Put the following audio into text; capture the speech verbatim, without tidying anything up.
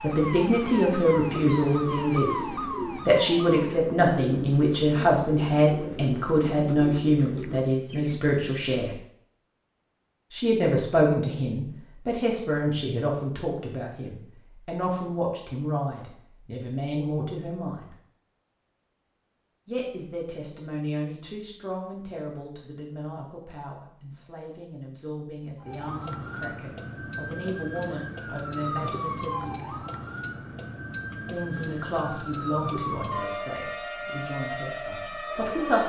But the dignity of her refusal was in this, that she would accept nothing in which her husband had and could have no human, that is, no spiritual share. She had never spoken to him, but Hesper and she had often talked about him, and often watched him ride, never man more to her mind. Yet is their testimony only too strong and terrible to the demoniacal power, enslaving and absorbing as the arms of the kraken of an evil woman over an imaginative youth. Things in the class you belong to, I dare say, rejoined Hesper. But with us